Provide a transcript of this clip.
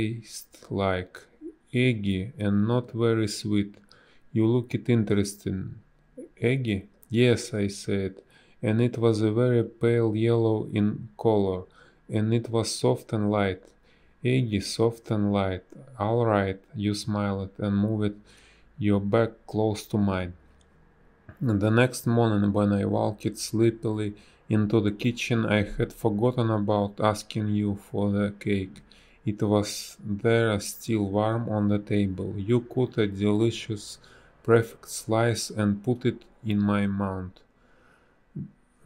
Tastes like eggy and not very sweet. You look it interesting. Eggy? Yes, I said, and it was a very pale yellow in color, and it was soft and light. Eggy, soft and light. All right, you smiled and moved your back close to mine. The next morning, when I walked sleepily into the kitchen, I had forgotten about asking you for the cake. It was there still warm on the table. You cut a delicious, perfect slice and put it in my mouth.